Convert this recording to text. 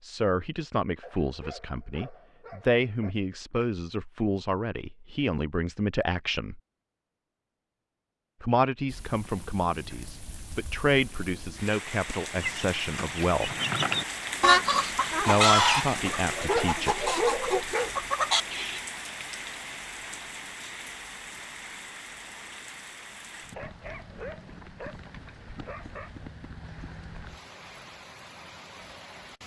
Sir, he does not make fools of his company. They whom he exposes are fools already. He only brings them into action. Commodities come from commodities, but trade produces no capital accession of wealth. No, I should not be apt to teach it.